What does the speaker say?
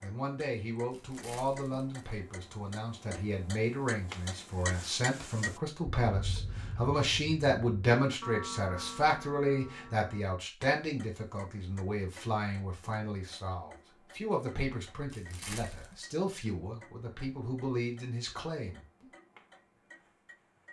And one day he wrote to all the London papers to announce that he had made arrangements for an ascent from the Crystal Palace of a machine that would demonstrate satisfactorily that the outstanding difficulties in the way of flying were finally solved. Few of the papers printed his letter. Still fewer were the people who believed in his claim.